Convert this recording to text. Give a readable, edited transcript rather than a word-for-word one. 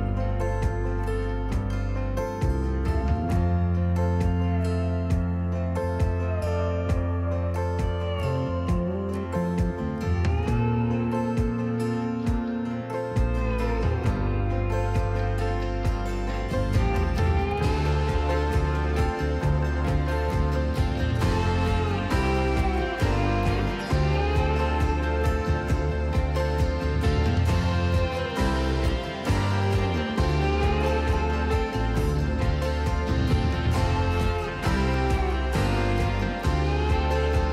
(no speech)